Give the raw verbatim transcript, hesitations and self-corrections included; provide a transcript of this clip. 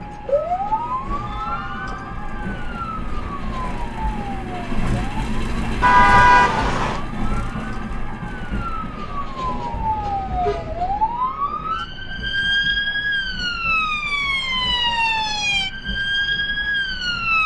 (no speech)